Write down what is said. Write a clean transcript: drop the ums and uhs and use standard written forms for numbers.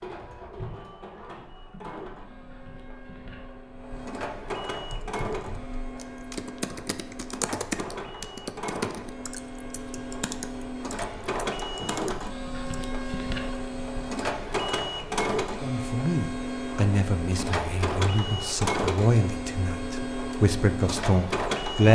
I never miss my aim, and we will sup royally tonight, whispered Gaston,